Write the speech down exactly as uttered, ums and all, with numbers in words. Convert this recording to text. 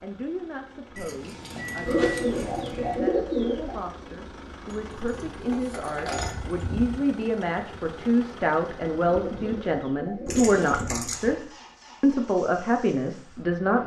And do you not suppose that a small boxer, who is perfect in his art, would easily be a match for two stout and well-to-do gentlemen who were not boxers? The principle of happiness does not